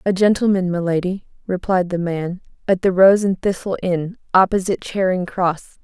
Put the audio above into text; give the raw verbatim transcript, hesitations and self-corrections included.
"A gentleman, milady," replied the man, "at the Rose and Thistle Inn, opposite Charing Cross."